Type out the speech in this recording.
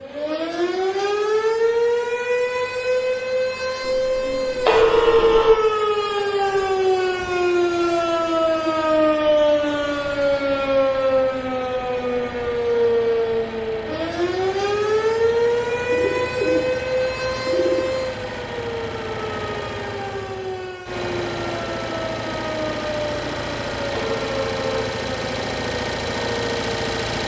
(no speech)